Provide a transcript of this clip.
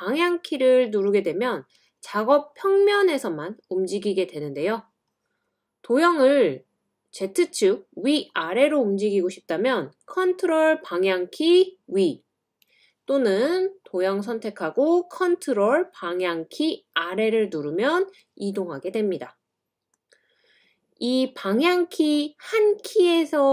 방향키를 누르게 되면 작업 평면에서만 움직이게 되는데요. 도형을 Z축 위아래로 움직이고 싶다면 컨트롤 방향키 위 또는 도형 선택하고 컨트롤 방향키 아래를 누르면 이동하게 됩니다. 이 방향키 한 키에서